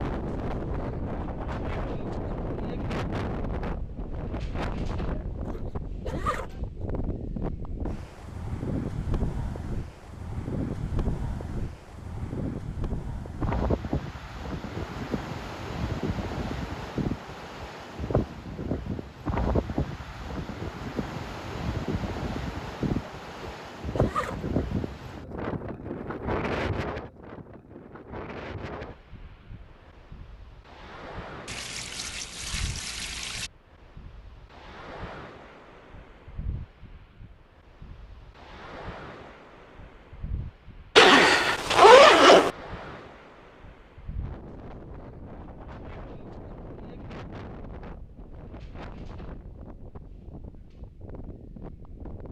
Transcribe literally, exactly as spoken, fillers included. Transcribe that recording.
(no speech)